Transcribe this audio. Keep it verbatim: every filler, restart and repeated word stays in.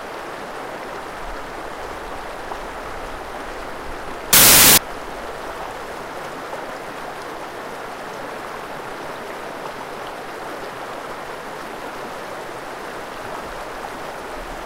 (no speech)